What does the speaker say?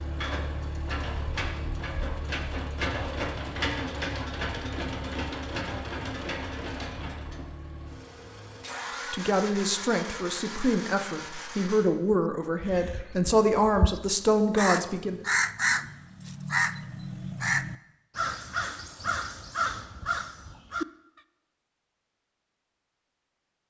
To gather his strength for a supreme effort, he heard a whir overhead, and saw the arms of the stone gods begin.